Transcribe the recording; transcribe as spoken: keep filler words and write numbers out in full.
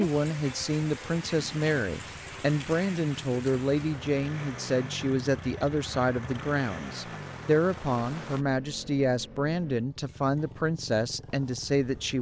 Everyone had seen the Princess Mary, and Brandon told her Lady Jane had said she was at the other side of the grounds. Thereupon, Her Majesty asked Brandon to find the princess and to say that she